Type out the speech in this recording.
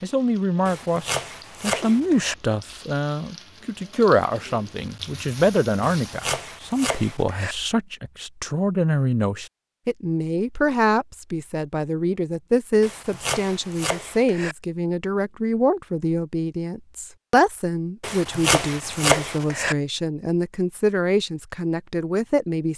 His only remark was, there's some new stuff, Cuticura or something, which is better than arnica. Some people have such extraordinary notions. It may perhaps be said by the reader that this is substantially the same as giving a direct reward for the obedience. Lesson, which we deduce from this illustration, and the considerations connected with it may be